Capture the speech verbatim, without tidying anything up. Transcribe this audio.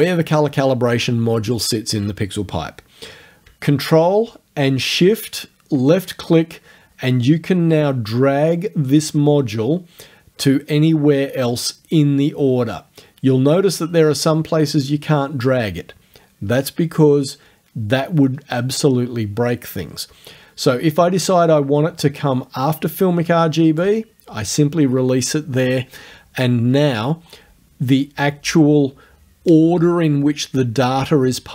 where the color calibration module sits in the Pixel pipe. Control and Shift, left click, and you can now drag this module to anywhere else in the order. You'll notice that there are some places you can't drag it. That's because that would absolutely break things. So if I decide I want it to come after Filmic R G B, I simply release it there, and now the actual order in which the data is